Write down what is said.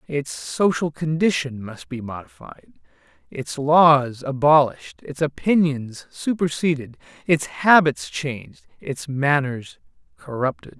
Its social condition must be modified, its laws abolished, its opinions superseded, its habits changed, its manners corrupted.